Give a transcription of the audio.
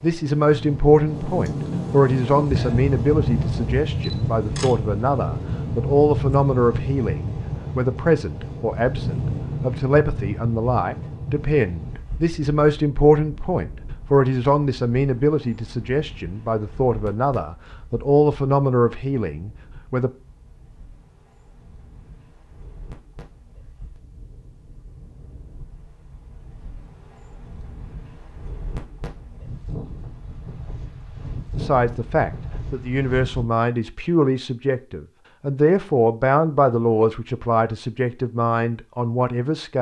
This is a most important point, for it is on this amenability to suggestion by the thought of another that all the phenomena of healing, whether present or absent, of telepathy and the like, depend. This is a most important point, for it is on this amenability to suggestion by the thought of another that all the phenomena of healing, whether besides the fact that the universal mind is purely subjective, and therefore bound by the laws which apply to subjective mind on whatever scale